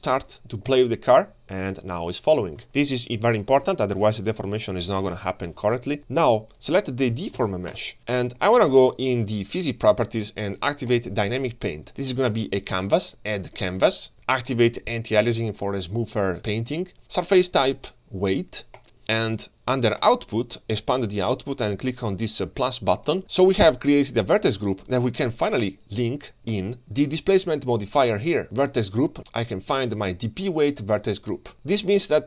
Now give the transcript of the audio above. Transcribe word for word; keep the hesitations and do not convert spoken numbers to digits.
start to play with the car, and now it's following. This is very important, otherwise the deformation is not going to happen correctly. Now select the deform mesh, and I want to go in the physics properties and activate dynamic paint. This is going to be a canvas, add canvas, activate anti-aliasing for a smoother painting, surface type weight, and under output, expand the output and click on this plus button. So we have created a vertex group that we can finally link in the displacement modifier here. Vertex group, I can find my D P weight vertex group. This means that